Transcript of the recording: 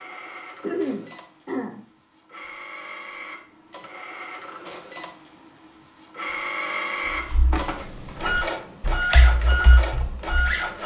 (no speech)